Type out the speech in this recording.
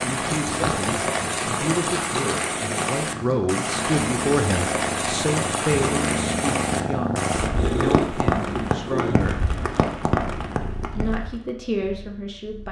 In 2 seconds, a beautiful girl in a white robe stood before him, so pale and sweet and young that no pen could describe her. Do not keep the tears from her shrewd